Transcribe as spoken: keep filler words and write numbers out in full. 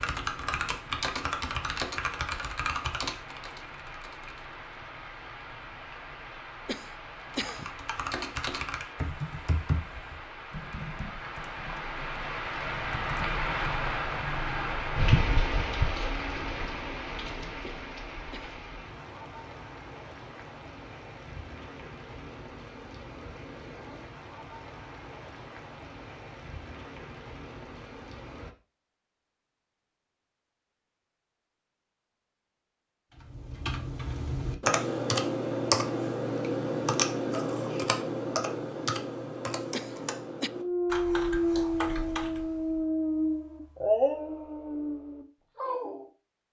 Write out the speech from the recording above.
Oh.